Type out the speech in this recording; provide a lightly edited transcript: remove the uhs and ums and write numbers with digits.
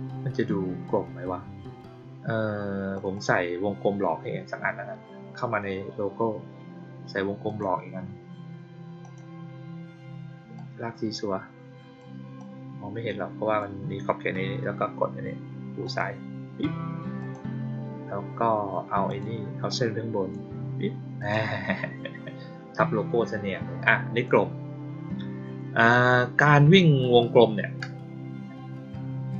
มันจะดูกลมไหมวะผมใส่วงกลมหลอกเองสักอันนะครับเข้ามาในโลโก้ใส่วงกลมหลอกอีกอันลากซีซัวมองไม่เห็นหรอกเพราะว่ามันมีขอบเขตนี้แล้วก็กดอันนี้ดูซ้ายปิ๊บแล้วก็เอาไอ้นี่เอาเส้นเบื้องบนปิ๊บทับโลโก้เสนียงนี่กลมการวิ่งวงกลมเนี่ย